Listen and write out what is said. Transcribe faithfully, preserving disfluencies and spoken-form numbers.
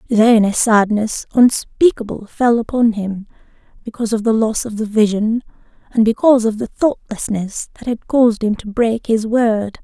Then a sadness unspeakable fell upon him, because of the loss of the vision, and because of the thoughtlessness that had caused him to break his word.